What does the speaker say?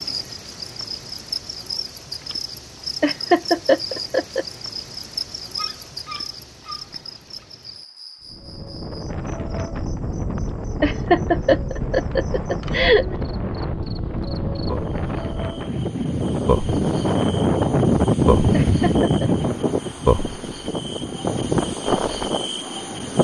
(no speech)